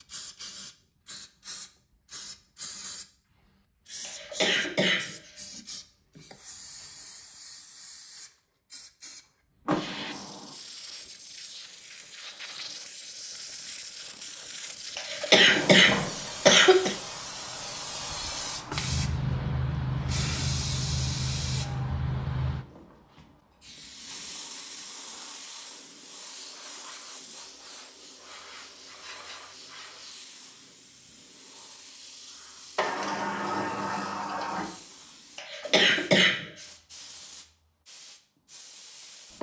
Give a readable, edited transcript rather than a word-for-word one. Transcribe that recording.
(no speech)